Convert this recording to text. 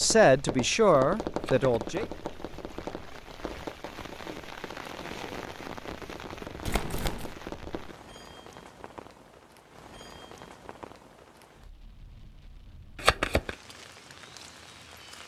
said, to be sure, that old Jake...